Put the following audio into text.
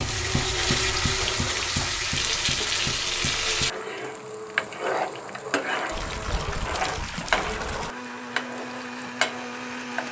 (no speech)